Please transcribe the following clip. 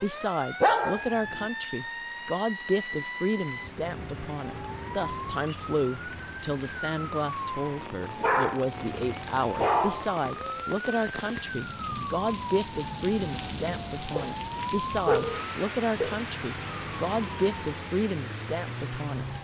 Besides, look at our country. God's gift of freedom is stamped upon it. Thus time flew, till the sandglass told her it was the 8th hour. Besides, look at our country. God's gift of freedom is stamped upon it. Besides, look at our country. God's gift of freedom is stamped upon it.